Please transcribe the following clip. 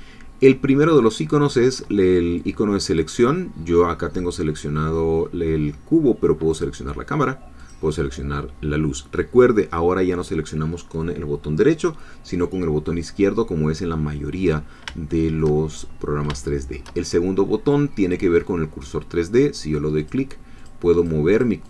El primero de los iconos es el icono de selección. Yo acá tengo seleccionado el cubo, pero puedo seleccionar la cámara, puedo seleccionar la luz. Recuerde, ahora ya no seleccionamos con el botón derecho, sino con el botón izquierdo, como es en la mayoría de los programas 3D. El segundo botón tiene que ver con el cursor 3D. Si yo lo doy clic, puedo mover mi